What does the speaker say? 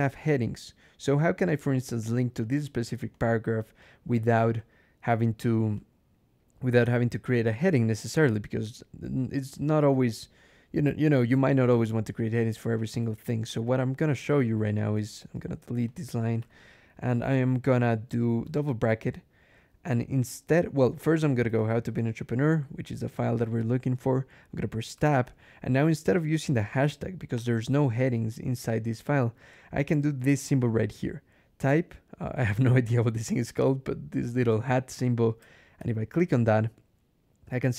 have headings. So how can I, for instance, link to this specific paragraph without having to create a heading necessarily? Because it's not always, you might not always want to create headings for every single thing. So what I'm gonna show you right now is I'm gonna delete this line, and I am gonna do double bracket, and instead, well, first I'm gonna go how to be an entrepreneur, which is the file that we're looking for. I'm gonna press tab, and now instead of using the hashtag, because there's no headings inside this file, I can do this symbol right here. Type, I have no idea what this thing is called, but this little hat symbol, and if I click on that, I can